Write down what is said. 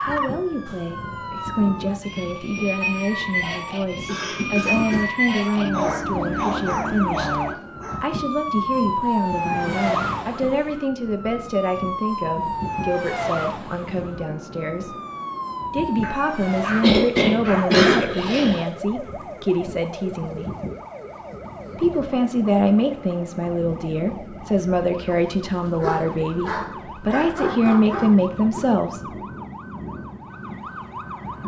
"How well you play!" exclaimed Jessica with eager admiration in her voice, as Eleanor turned around on the stool after she had finished. "I should love to hear you play on the violin." "I've done everything to the bedstead I can think of," Gilbert said, on coming downstairs. "Digby Popham is the only rich nobleman except for you, Nancy," Kitty said teasingly. "People fancy that I make things, my little dear," says Mother Carey to Tom the water baby, "but I sit here and make them themselves."